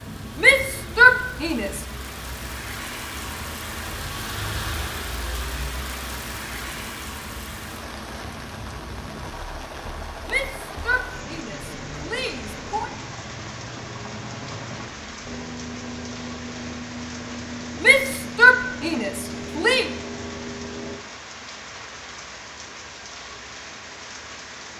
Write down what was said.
Mr. Penis. Penis, please.